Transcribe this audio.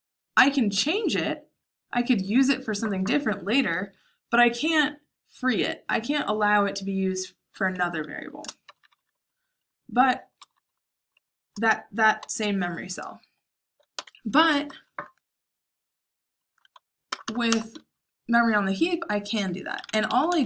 I can change it. I could use it for something different later, but I can't free it. I can't allow it to be used for another variable. But that same memory cell. But with memory on the heap, I can do that. And all I